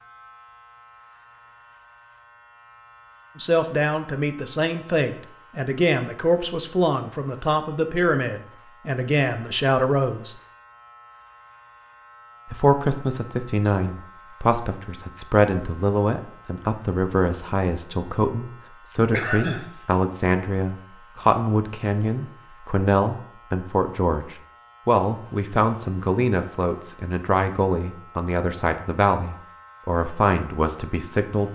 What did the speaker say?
himself down to meet the same fate, and again the corpse was flung from the top of the pyramid, and again the shout arose. Before Christmas of '59, prospectors had spread into Lillooet and up the river as high as Chilcotin, Soda Creek, Alexandria, Cottonwood Canyon, Quesnel, and Fort George. Well, we found some galena floats in a dry gully on the other side of the valley, or a find was to be signaled